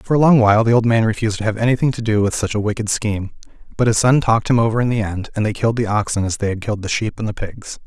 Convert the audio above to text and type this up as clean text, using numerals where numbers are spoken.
For a long while, the old man refused to have anything to do with such a wicked scheme, but his son talked him over in the end, and they killed the oxen as they had killed the sheep and the pigs.